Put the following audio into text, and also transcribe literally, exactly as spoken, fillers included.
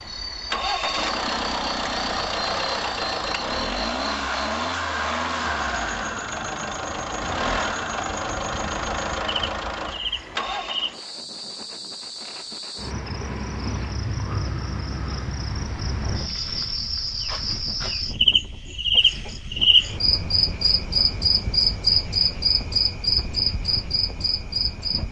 (no speech)